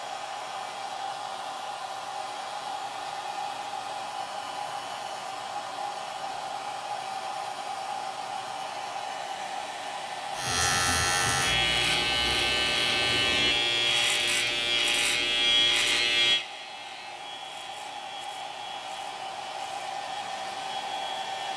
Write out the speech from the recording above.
(no speech)